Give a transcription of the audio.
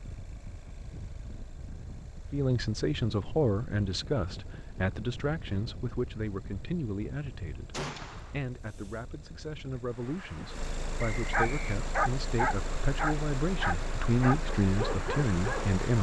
feeling sensations of horror and disgust at the distractions with which they were continually agitated, and at the rapid succession of revolutions by which they were kept in a state of perpetual vibration between the extremes of tyranny and anarchy.